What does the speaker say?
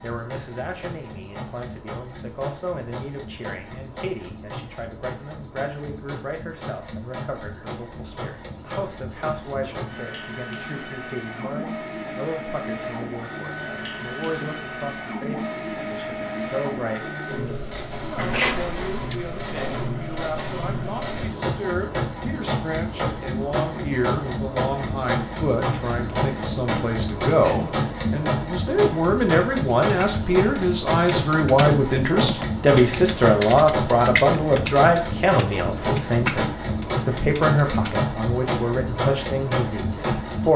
There were Mrs. Ashe and Amy, inclined to be homesick also and in need of cheering, and Katie, as she tried to brighten them, gradually grew bright herself and recovered her hopeful spirit. A host of housewifely cares began to troop through Katie's mind, and a little pucker came into her forehead, and the Lord looked across the face, which had been so bright. I tell you the other day when we were out, I'm not to be disturbed. Peter scratched a long ear with a long hind foot, trying to think of some place to go. And was there a worm in every one? Asked Peter, his eyes very wide with interest. Debbie's sister-in-law brought a bundle of dried chamomile for the same purpose, with paper in her pocket on which were written such things as these.